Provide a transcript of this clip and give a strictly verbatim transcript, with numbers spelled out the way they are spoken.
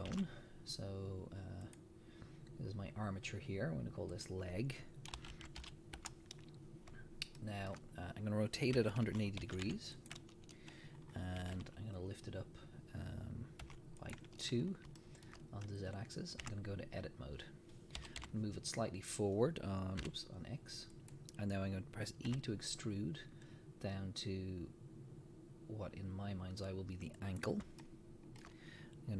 So uh, this is my armature here. I'm going to call this leg. Now uh, I'm going to rotate it one hundred eighty degrees, and I'm going to lift it up um, by two on the z-axis. I'm going to go to edit mode. Move it slightly forward on oops on X, and now I'm going to press E to extrude down to what in my mind's eye will be the ankle. I'm going